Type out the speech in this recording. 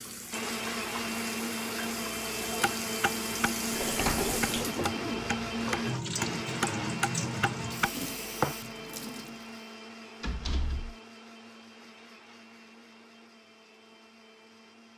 (no speech)